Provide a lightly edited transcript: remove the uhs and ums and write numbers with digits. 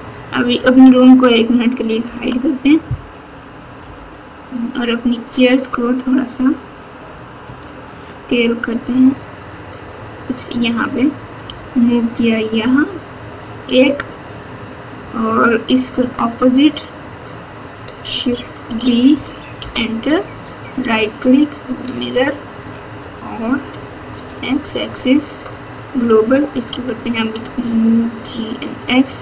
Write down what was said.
अभी अपनी रूम को 1 मिनट के लिए हाइड करते हैं और अपनी चेयर्स को थोड़ा सा स्केल करते हैं, कुछ यहाँ पे मूव किया, यहाँ एक, और इसके opposite shift D, enter, right click, mirror और एक्स एक्सिस ग्लोबल, इसको करते हैं हम G and X